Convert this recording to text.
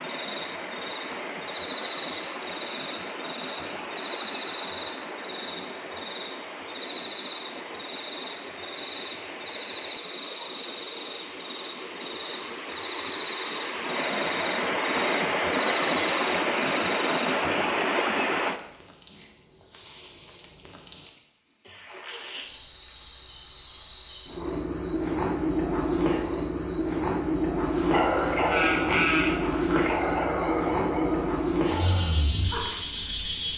(no speech)